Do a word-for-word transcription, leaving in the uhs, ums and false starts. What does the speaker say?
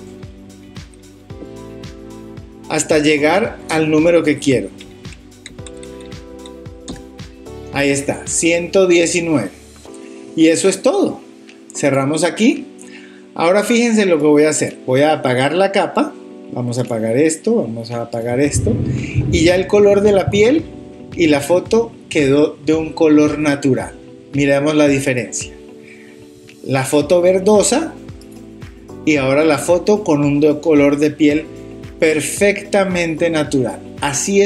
hasta llegar al número que quiero. Ahí está, ciento diecinueve. Y eso es todo. Cerramos aquí. Ahora fíjense lo que voy a hacer. Voy a apagar la capa. Vamos a apagar esto, vamos a apagar esto. Y ya el color de la piel y la foto quedó de un color natural. Miremos la diferencia. La foto verdosa y ahora la foto con un color de piel perfectamente natural. Así es.